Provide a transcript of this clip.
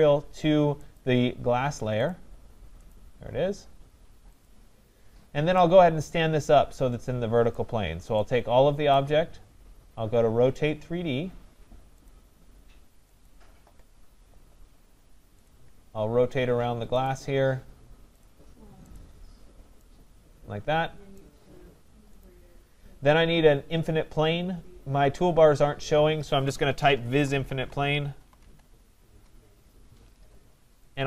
to the glass layer. There it is. And then I'll go ahead and stand this up so that's in the vertical plane. So I'll take all of the object, I'll go to Rotate 3D, I'll rotate around the glass here, like that. Then I need an infinite plane. My toolbars aren't showing, so I'm just going to type Viz Infinite Plane.